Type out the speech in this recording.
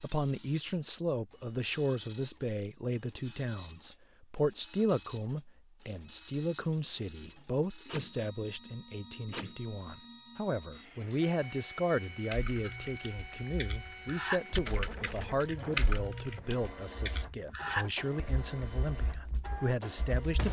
Upon the eastern slope of the shores of this bay lay the two towns, Port Steilacoom and Steilacoom City, both established in 1851. However, when we had discarded the idea of taking a canoe, we set to work with a hearty goodwill to build us a skiff. It was Shirley Ensign of Olympia, who had established a